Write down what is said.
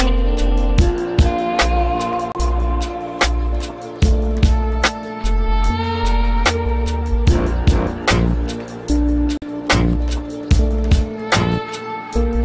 (no speech)